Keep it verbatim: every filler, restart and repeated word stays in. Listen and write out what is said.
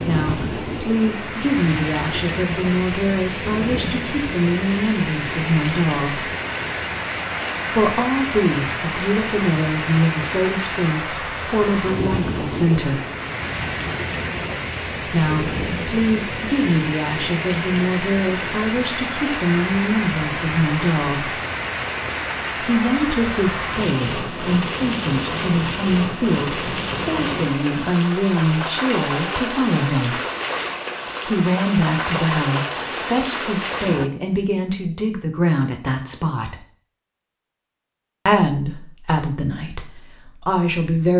Now, please give me the ashes of the mortar, as I wish to keep them in remembrance of my dog. For all these, the beautiful meadows near the Soda Springs form a delightful center. Now, please give me the ashes of the mortar, as I wish to keep them in remembrance of my dog. He then took his spade and hastened to his own field, forcing the unwilling Sheila to follow him. He ran back to the house, fetched his spade, and began to dig the ground at that spot. "And," added the knight, "I shall be very